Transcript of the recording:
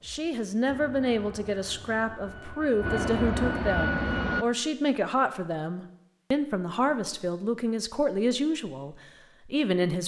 She has never been able to get a scrap of proof as to who took them, or she'd make it hot for them. In from the harvest field looking as courtly as usual, even in his